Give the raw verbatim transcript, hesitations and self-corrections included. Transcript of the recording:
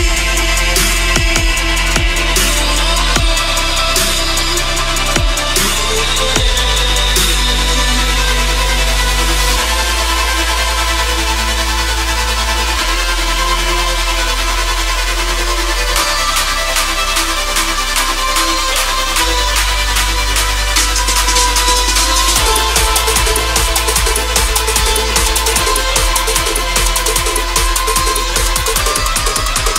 (no speech)